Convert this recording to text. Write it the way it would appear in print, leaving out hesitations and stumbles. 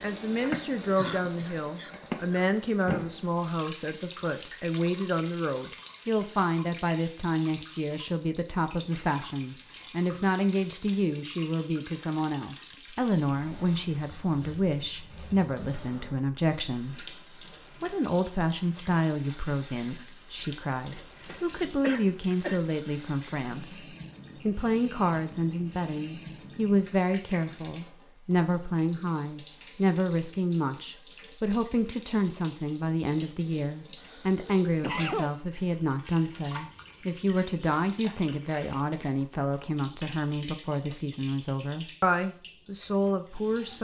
As the minister drove down the hill, a man came out of a small house at the foot and waited on the road. "You'll find that by this time next year she'll be the top of the fashion, and if not engaged to you she will be to some one else." Ellinor, when she had formed a wish, never listened to an objection. "What an old-fashioned style you prose in!" she cried. "Who could believe you came so lately from France?" In playing cards and in betting he was very careful, never playing high, never risking much, but hoping to turn something by the end of the year, and angry with himself if he had not done so. "If you were to die, you'd think it very odd if any fellow came up to Hermy before the season was over." I, the soul of poor